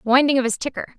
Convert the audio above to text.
Winding of his ticker.